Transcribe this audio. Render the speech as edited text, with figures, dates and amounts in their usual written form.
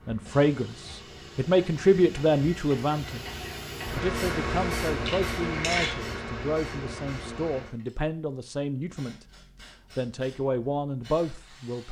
and fragrance. It may contribute to their mutual advantage, but if they become so closely united as to grow from the same stalk and depend on the same nutriment, then take away one and both will